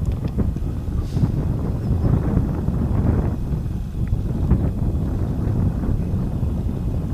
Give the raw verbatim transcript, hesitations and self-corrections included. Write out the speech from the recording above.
(no speech)